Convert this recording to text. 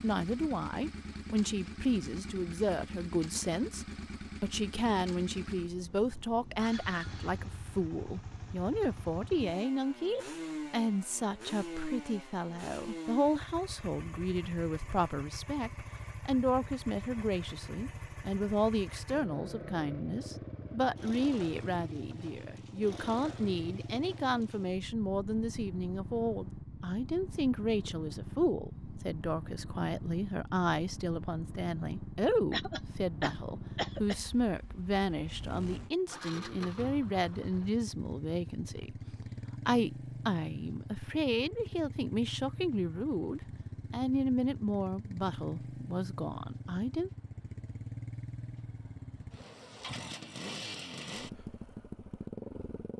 Neither do I, when she pleases to exert her good sense, but she can, when she pleases, both talk and act like a fool. You're near 40, eh, Nunky? And such a pretty fellow. The whole household greeted her with proper respect, and Dorcas met her graciously, and with all the externals of kindness. But really, Ravi, dear, you can't need any confirmation more than this evening of all. I don't think Rachel is a fool, said Dorcas quietly, her eye still upon Stanley. Oh, said Battle, whose smirk vanished on the instant in a very red and dismal vacancy. I'm afraid he'll think me shockingly rude. And in a minute more, Battle was gone. I don't...